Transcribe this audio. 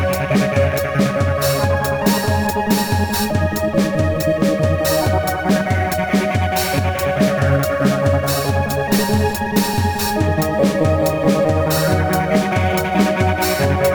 (no speech)